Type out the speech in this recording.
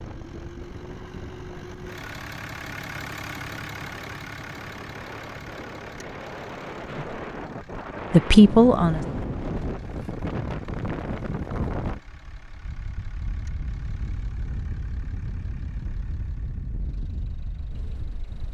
The people on it.